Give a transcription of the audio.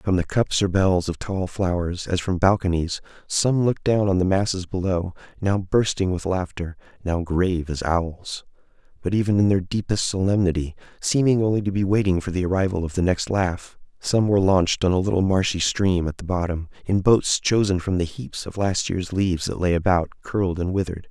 From the cups or bells of tall flowers, as from balconies, some looked down on the masses below, now bursting with laughter, now grave as owls. But even in their deepest solemnity, seeming only to be waiting for the arrival of the next laugh, some were launched on a little marshy stream at the bottom, in boats chosen from the heaps of last year's leaves that lay about, curled and withered,